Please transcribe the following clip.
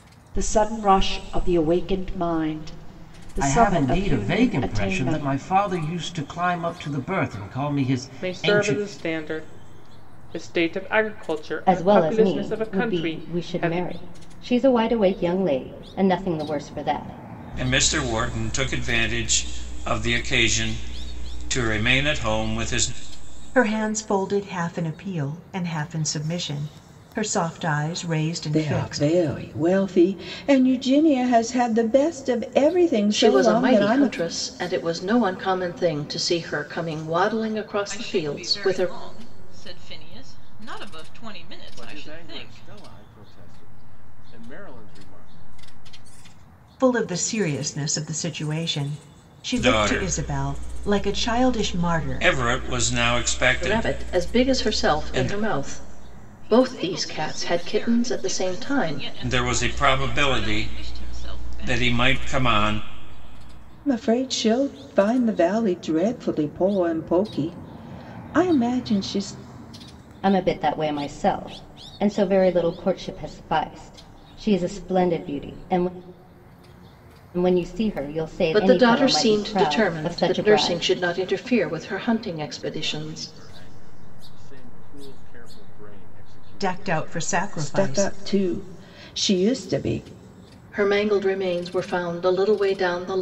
The sudden rush of the awakened mind. I have indeed a vague impression that my father used to climb up to the berth and call me his may serve as a standard. The state of agriculture as well as me of a country we should marry. She's a wide-awake young lady, and nothing the worse for that. And Mr. Wharton took advantage of the occasion to remain at home with his... Her hands folded half in appeal and half in submission, her soft eyes raised and fixed. They are very wealthy, and Eugenia has had the best of everything so long that She was a mighty huntress, and it was no uncommon thing to see her coming waddling across the fields with her... Long, said Phineas. Not above 20 minutes, I should think. Full of the seriousness of the situation, she looked to Isabel like a childish martyr. Everett was now expected. A rabbit as big as herself in her mouth. Both these cats had kittens at the same time. There was a probability that he might come on. I'm afraid she'll find the valley dreadfully poor and poky. I imagine she's... I'm a bit that way myself, and so very little courtship has sufficed. She is a splendid beauty, and when you see her, you'll say that any fellow might be proud of such a bride. But the daughter seemed determined that nursing should not interfere with her hunting expeditions. Decked out for sacrifice. Stuck up, too. She used to be. Her mangled remains were found a little way down the